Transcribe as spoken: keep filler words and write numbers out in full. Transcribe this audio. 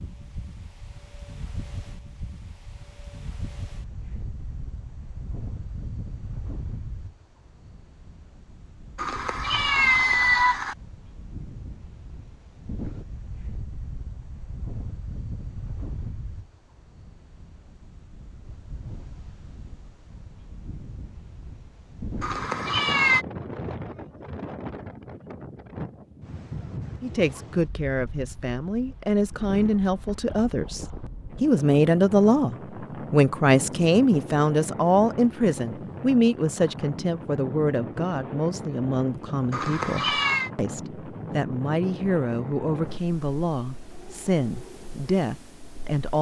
He takes good care of his family and is kind and helpful to others. He was made under the law. When Christ came, he found us all in prison. We meet with such contempt for the word of God, mostly among common people. Christ, that mighty hero who overcame the law, sin, death, and all